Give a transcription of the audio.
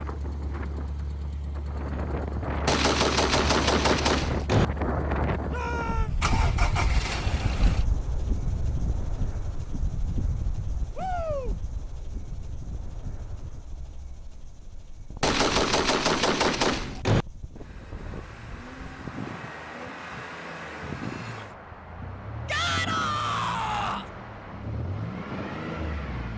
(no speech)